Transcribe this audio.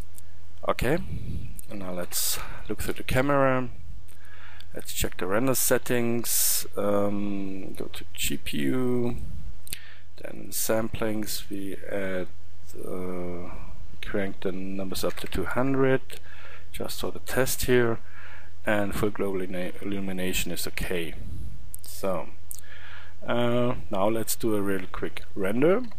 Okay, and now let's look through the camera. Let's check the render settings. Go to GPU, then samplings. We add crank the numbers up to 200 just for the test here, and full global illumination is okay. So now let's do a real quick render.